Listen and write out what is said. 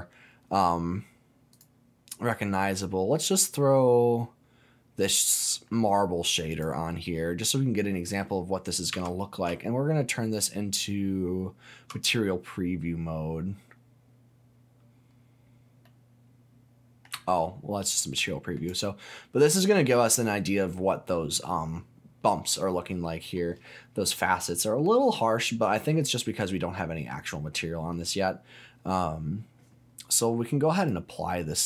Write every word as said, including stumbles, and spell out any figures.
um, recognizable. Let's just throw this marble shader on here just so we can get an example of what this is going to look like. And we're going to turn this into material preview mode. Oh, well, that's just a material preview. So, but this is going to give us an idea of what those um, bumps are looking like here. Those facets are a little harsh, but I think it's just because we don't have any actual material on this yet. Um, so we can go ahead and apply this